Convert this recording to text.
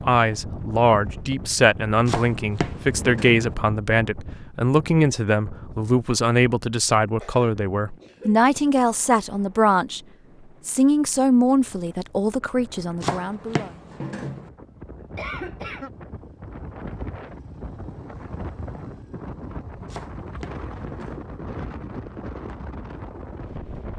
Eyes, large, deep-set, and unblinking, fixed their gaze upon the bandit, and looking into them, Leloup was unable to decide what color they were. The nightingale sat on the branch, singing so mournfully that all the creatures on the ground below